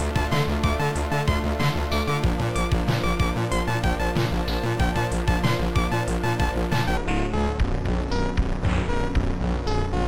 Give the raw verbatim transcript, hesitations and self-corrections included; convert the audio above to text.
(no speech)